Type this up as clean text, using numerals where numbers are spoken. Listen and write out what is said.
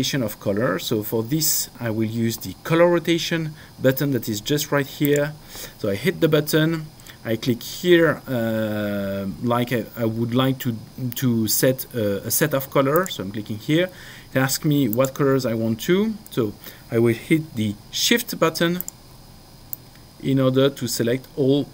of color. So for this I will use the color rotation button that is just right here. So I hit the button, I click here like I would like to set a set of colors. So I'm clicking here. It asks me what colors I want to. So I will hit the shift button in order to select all